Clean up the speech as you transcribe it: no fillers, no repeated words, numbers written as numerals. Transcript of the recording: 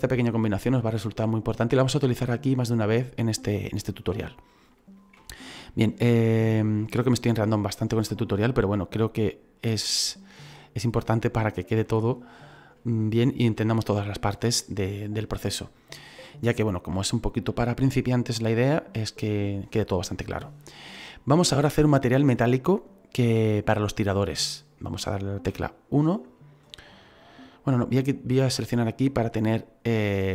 Esta pequeña combinación nos va a resultar muy importante y la vamos a utilizar aquí más de una vez en este tutorial. Bien, creo que me estoy enredando bastante con este tutorial, pero bueno, creo que es importante para que quede todo bien y entendamos todas las partes del proceso. Ya que, bueno, como es un poquito para principiantes, la idea es que quede todo bastante claro. Vamos ahora a hacer un material metálico para los tiradores. Vamos a darle la tecla 1. Bueno, no, voy a seleccionar aquí para tener